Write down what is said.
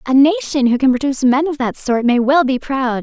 A nation who can produce men of that sort may well be proud.